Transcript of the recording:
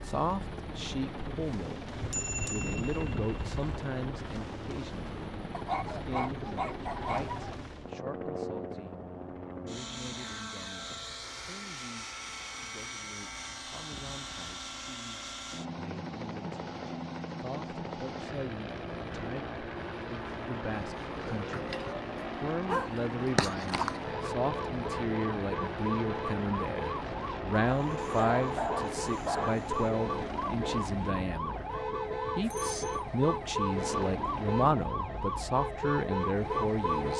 Soft sheep wholemeal with a little goat sometimes and occasionally. Skin white, sharp and salty, originated in Denmark. Cream used to designate Parmesan type cheese made in winter. Soft pork salut type of the Basque country. Firm, leathery rind, soft interior like brie or camembert. Round 5 to 6 by 12 inches in diameter. Heaps milk cheese like Romano, but softer and therefore used